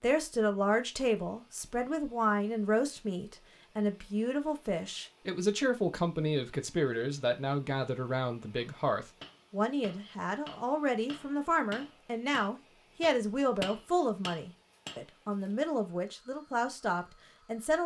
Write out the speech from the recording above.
There stood a large table, spread with wine and roast meat, and a beautiful fish. It was a cheerful company of conspirators that now gathered around the big hearth. One he had already from the farmer, and now he had his wheelbarrow full of money, on the middle of which Little Klaus stopped and said